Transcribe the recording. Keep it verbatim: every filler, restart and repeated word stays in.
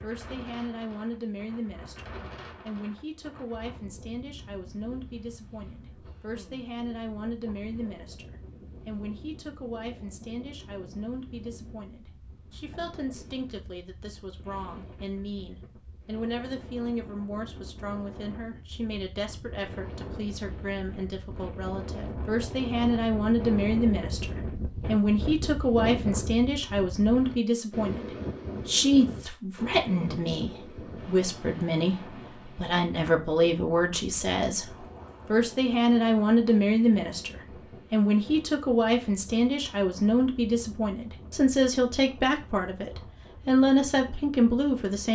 First they handed I wanted to marry the minister, and when he took a wife in Standish, I was known to be disappointed. First they handed I wanted to marry the minister, and when he took a wife in Standish, I was known to be disappointed. She felt instinctively that this was wrong and mean, and whenever the feeling of remorse was strong within her, she made a desperate effort to please her grim and difficult relative. First they handed I wanted to marry the minister, and when he took a wife in Standish, I was known to be disappointed. "She threatened me," whispered Minnie, "but I never believe a word she says." First they handed I wanted to marry the minister, and when he took a wife in Standish, I was known to be disappointed. And says he'll take back part of it, and let us have pink and blue for the same